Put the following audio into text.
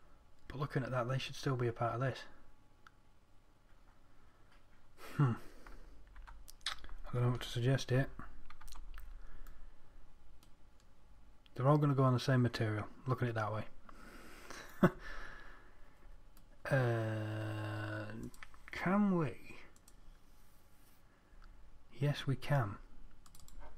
But looking at that, they should still be a part of this. I don't know what to suggest yet. They're all going to go on the same material. Look at it that way. Can we? Yes, we can.